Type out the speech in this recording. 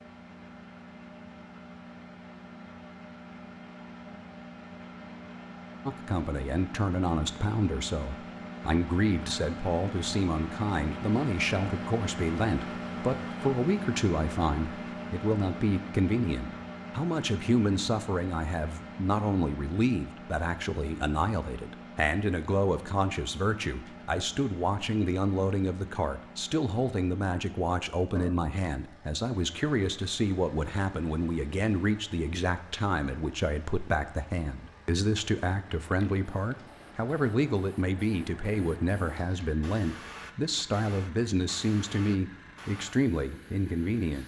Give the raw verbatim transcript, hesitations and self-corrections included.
Company and turn an honest pound or so. I'm grieved, said Paul, to seem unkind. The money shall of course be lent, but for a week or two I find it will not be convenient. How much of human suffering I have not only relieved, but actually annihilated. And in a glow of conscious virtue, I stood watching the unloading of the cart, still holding the magic watch open in my hand, as I was curious to see what would happen when we again reached the exact time at which I had put back the hand. Is this to act a friendly part? However legal it may be to pay what never has been lent, this style of business seems to me extremely inconvenient.